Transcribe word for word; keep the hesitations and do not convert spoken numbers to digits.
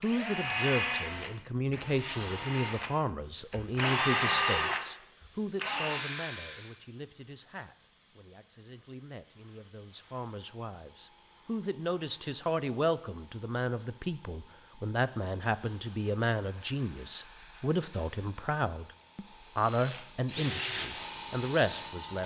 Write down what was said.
Who that observed him in communication with any of the farmers on any of his estates, who that saw the manner in which he lifted his hat when he accidentally met any of those farmers' wives, who that noticed his hearty welcome to the man of the people when that man happened to be a man of genius, would have thought him proud. Honor and industry, and the rest was left